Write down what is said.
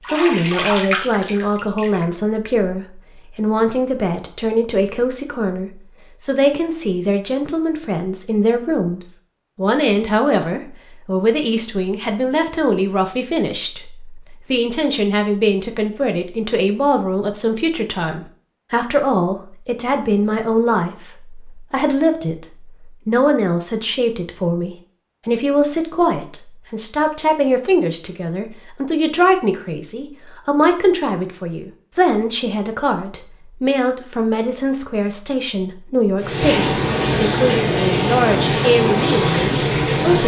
The women are always lighting alcohol lamps on the bureau and wanting the bed turned into a cozy corner so they can see their gentleman friends in their rooms. One end, however, over the east wing had been left only roughly finished, the intention having been to convert it into a ballroom at some future time. After all, it had been my own life. I had lived it. No one else had shaped it for me. And if you will sit quiet and stop tapping your fingers together until you drive me crazy, I might contrive it for you. Then she had a card, mailed from Madison Square Station, New York City, including a large alien